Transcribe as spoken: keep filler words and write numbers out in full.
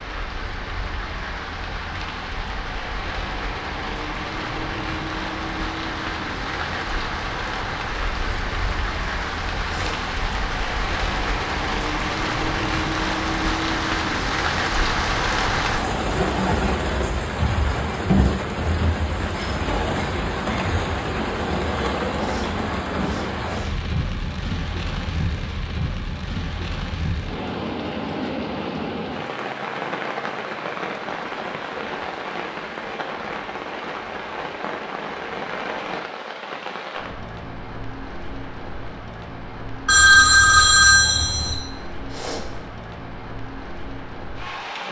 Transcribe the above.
(no speech)